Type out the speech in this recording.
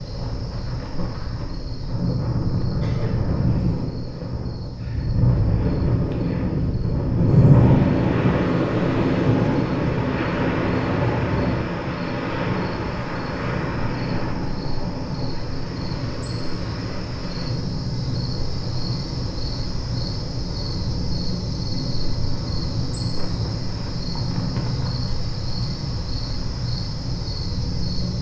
(no speech)